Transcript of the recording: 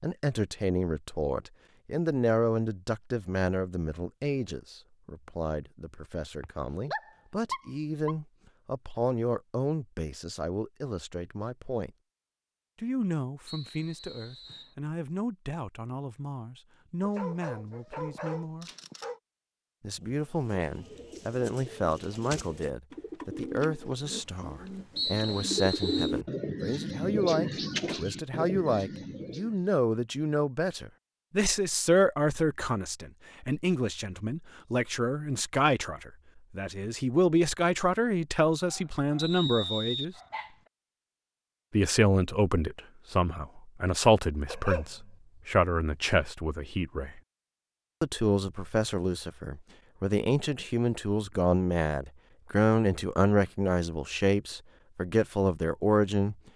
an entertaining retort in the narrow and deductive manner of the Middle Ages," replied the professor calmly. "But even upon your own basis I will illustrate my point. Do you know, from Venus to Earth, and I have no doubt on all of Mars, no man will please me more." This beautiful man evidently felt, as Michael did, that the Earth was a star and was set in heaven. Phrase it how you like, twist it how you like, you know that you know better. "This is Sir Arthur Coniston, an English gentleman, lecturer, and sky-trotter. That is, he will be a sky-trotter. He tells us he plans a number of voyages." The assailant opened it, somehow, and assaulted Miss Prince, shot her in the chest with a heat ray. The tools of Professor Lucifer were the ancient human tools gone mad, grown into unrecognizable shapes, forgetful of their origin,